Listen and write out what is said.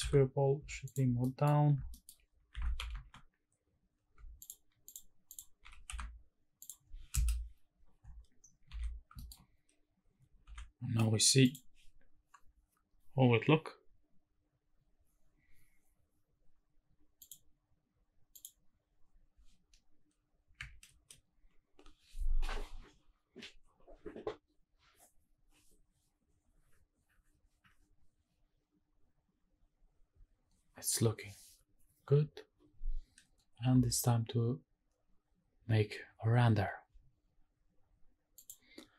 Verbal should be more down. And now we see how it looks. It's looking good, and it's time to make a render.